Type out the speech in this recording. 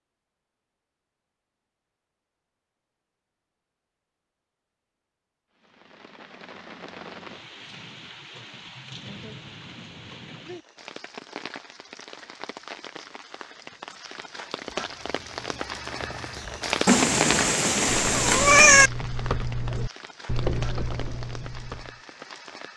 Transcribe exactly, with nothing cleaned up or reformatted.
(no speech)